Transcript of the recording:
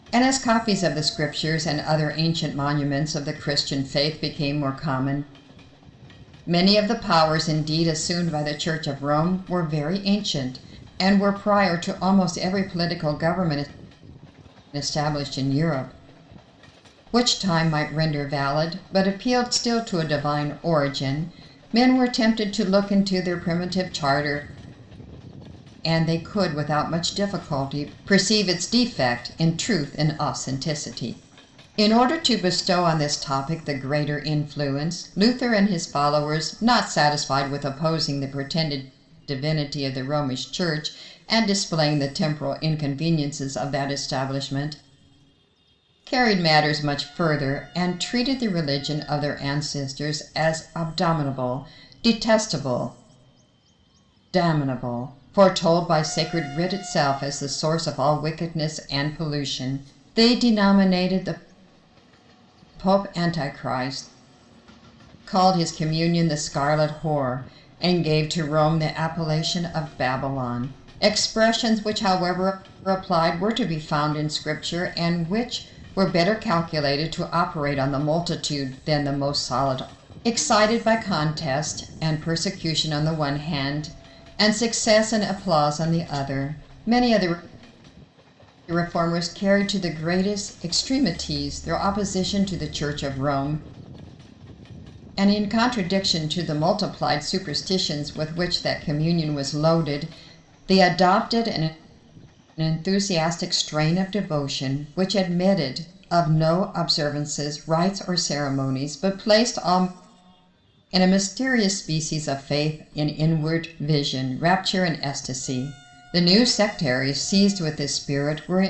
And as copies of the Scriptures and other ancient monuments of the Christian faith became more common, many of the powers indeed assumed by the Church of Rome were very ancient, and were prior to almost every political government established in Europe, which time might render valid, but appealed still to a divine origin. Men were tempted to look into their primitive charter, and they could, without much difficulty, perceive its defect in truth and authenticity. In order to bestow on this topic the greater influence, Luther and his followers, not satisfied with opposing the pretended divinity of the Romish Church and displaying the temporal inconveniences of that establishment, carried matters much further, and treated the religion of their ancestors as abominable, detestable, damnable, foretold by sacred writ itself as the source of all wickedness and pollution. They denominated the Pope Antichrist, called his communion the Scarlet Whore, and gave to Rome the appellation of Babylon. Expressions which, however applied, were to be found in Scripture, and which were better calculated to operate on the multitude than the most solid. Excited by contest and persecution on the one hand, and success and applause on the other, many of the reformers carried to the greatest extremities their opposition to the Church of Rome, and in contradiction to the multiplied superstitions with which that communion was loaded, they adopted an enthusiastic strain of devotion which admitted of no observances, rites, or ceremonies, but placed all in a mysterious species of faith in inward vision, rapture, and ecstasy. The new sectaries, seized with this spirit, were